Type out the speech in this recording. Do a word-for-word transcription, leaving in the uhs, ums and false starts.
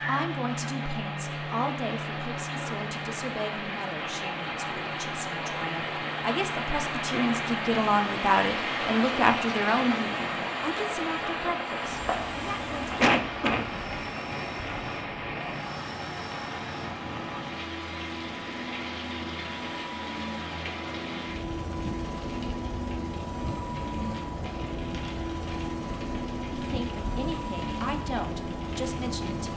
I'm going to do penance all day for coaxing Sarah to disobey her mother, she announced with a chastened triumph. I guess the Presbyterians could get along without it and look after their own heathen. I'll get some after breakfast. I'm not going to get think of anything. I don't. Just mention it to me.